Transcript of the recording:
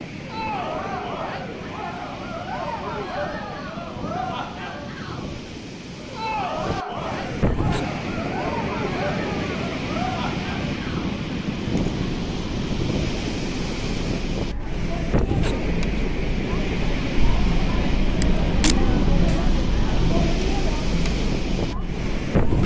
(no speech)